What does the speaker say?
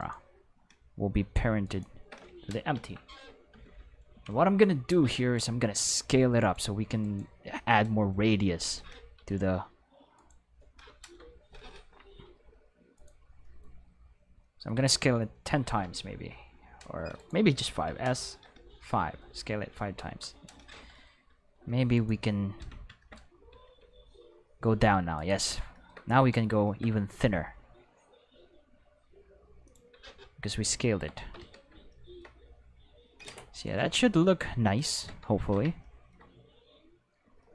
will be parented to the empty. And what I'm gonna do here is I'm gonna scale it up so we can add more radius to the. So I'm gonna scale it 10 times maybe, or maybe just 5. S5. Scale it 5 times. Maybe we can go down now. Yes. Now we can go even thinner because we scaled it. So yeah, that should look nice, hopefully.